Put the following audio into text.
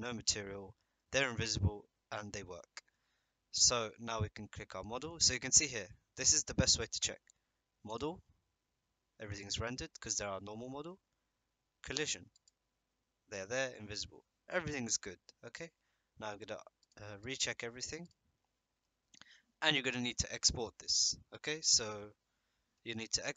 no material, they're invisible, and they work. So now we can click our model. So you can see here, this is the best way to check. Model, everything's rendered because they're our normal model. Collision, they're there, invisible. Everything's good, okay? Now I'm gonna recheck everything. And you're gonna need to export this, okay? So you need to